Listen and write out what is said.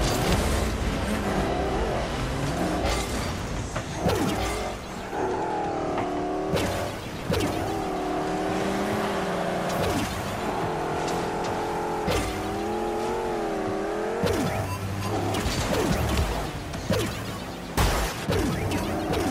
(no speech)